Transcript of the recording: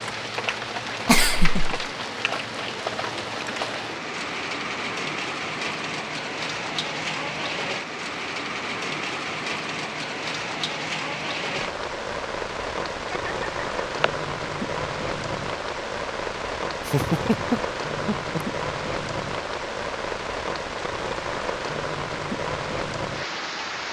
(no speech)